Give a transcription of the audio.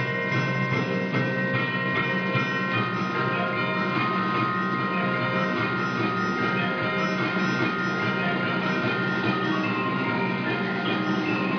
(no speech)